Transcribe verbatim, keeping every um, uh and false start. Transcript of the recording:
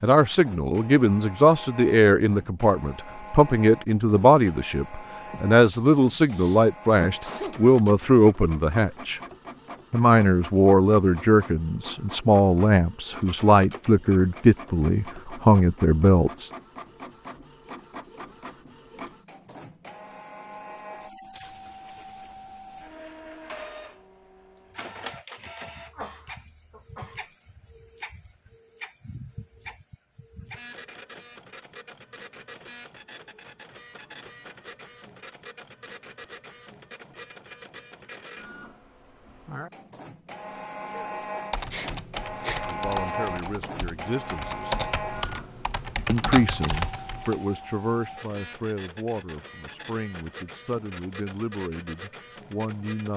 At our signal, Gibbons exhausted the air in the compartment, pumping it into the body of the ship, and as the little signal light flashed, Wilma threw open the hatch. The miners wore leather jerkins, and small lamps, whose light flickered fitfully, hung at their belts. Risked their existences. Increasing, for it was traversed by a thread of water from a spring which had suddenly been liberated one new night.